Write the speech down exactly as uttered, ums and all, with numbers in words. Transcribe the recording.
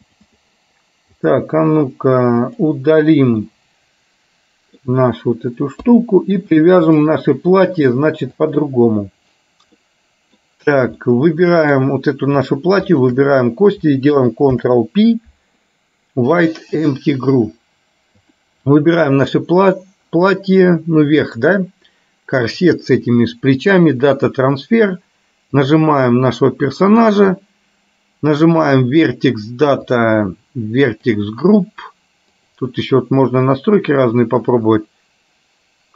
Так, а ну-ка удалим нашу вот эту штуку и привяжем наше платье, значит, по-другому. Так, выбираем вот эту нашу платье, выбираем кости и делаем контрол пи, White Empty Glue. Выбираем наше платье, ну вверх, да, корсет с этими с плечами, дата трансфер. Нажимаем нашего персонажа, нажимаем Vertex Data, Vertex Group. Тут еще вот можно настройки разные попробовать.